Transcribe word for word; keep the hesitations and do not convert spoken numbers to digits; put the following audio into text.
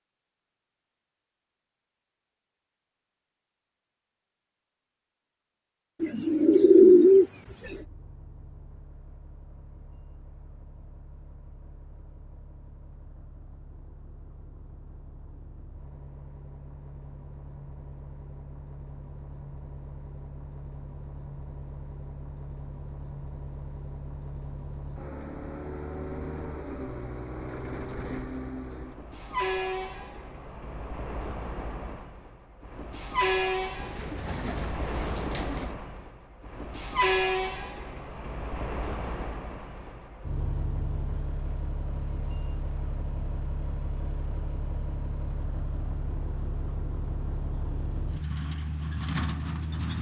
(no speech)